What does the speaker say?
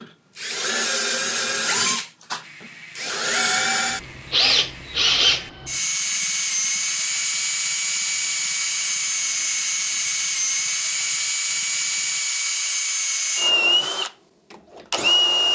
(no speech)